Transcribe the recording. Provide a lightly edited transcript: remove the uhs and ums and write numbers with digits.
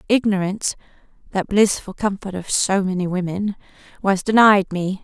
Ignorance, that blissful comfort of so many women, was denied me,